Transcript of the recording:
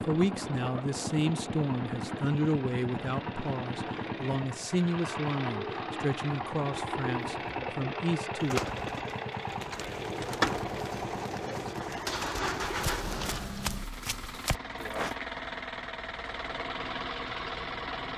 For weeks now, this same storm has thundered away without pause along a sinuous line stretching across France from east to west.